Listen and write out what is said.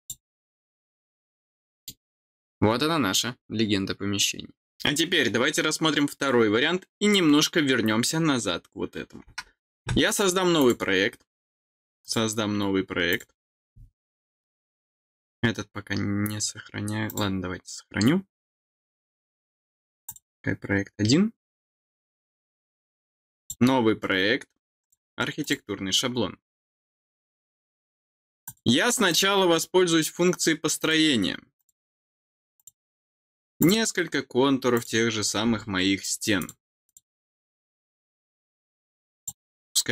Вот она наша легенда помещений. А теперь давайте рассмотрим второй вариант и немножко вернемся назад к вот этому. Я создам новый проект. Этот пока не сохраняю. Ладно, давайте сохраню. Проект 1. Новый проект. Архитектурный шаблон. Я сначала воспользуюсь функцией построения. Несколько контуров тех же самых моих стен.